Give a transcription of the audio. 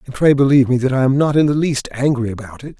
and pray believe me that I am not in the least angry about it.